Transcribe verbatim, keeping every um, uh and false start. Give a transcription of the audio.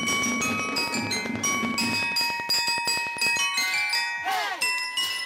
(no speech)